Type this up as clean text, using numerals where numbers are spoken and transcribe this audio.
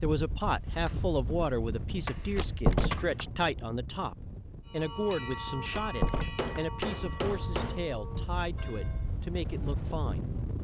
There was a pot half full of water with a piece of deerskin stretched tight on the top, and a gourd with some shot in it, and a piece of horse's tail tied to it to make it look fine.